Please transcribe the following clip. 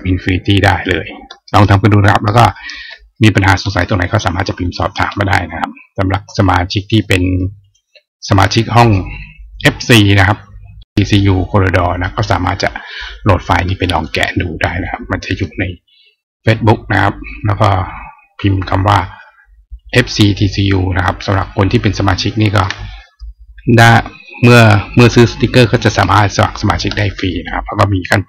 Infinity ได้เลยลองทำกันดูนะครับแล้วก็มีปัญหาสงสัยตรงไหนก็สามารถจะพิมพ์สอบถามมาได้นะครับสำหรับสมาชิกที่เป็นสมาชิกห้อง FC นะครับ TCU Corridor นะก็สามารถจะโหลดไฟล์นี้ไปลองแกะดูได้นะครับมันจะอยู่ใน Facebook นะครับแล้วก็พิมพ์คำว่า FC TCU นะครับสำหรับคนที่เป็นสมาชิกนี่ก็ได้เมื่อซื้อสติกเกอร์ก็จะสามารถสมัครสมาชิกได้ฟรีนะครับแล้วก็มีขั้น